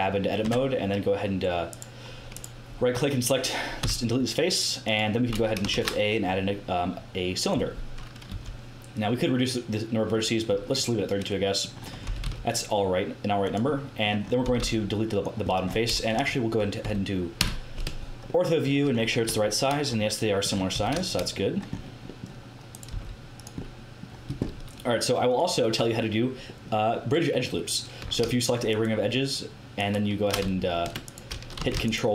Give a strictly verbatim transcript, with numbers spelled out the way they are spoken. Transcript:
tab into edit mode, and then go ahead and uh, right click and select this and delete this face, and then we can go ahead and shift A and add in a, um, a cylinder. Now we could reduce the number of vertices, but let's just leave it at thirty-two, I guess. That's all right, an all right number. And then we're going to delete the, the bottom face, and actually we'll go ahead and do ortho view and make sure it's the right size, and yes, they are similar size, so that's good. All right, so I will also tell you how to do uh, bridge edge loops. So if you select a ring of edges, and then you go ahead and uh, hit Control